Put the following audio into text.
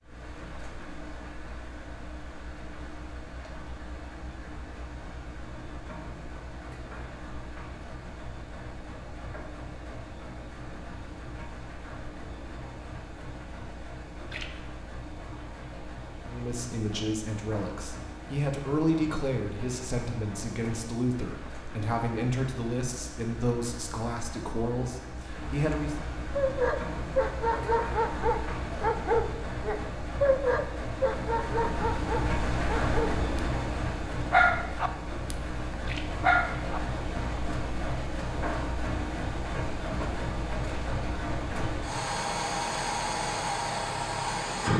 Images and relics. He had early declared his sentiments against Luther, and having entered the lists in those scholastic quarrels, he had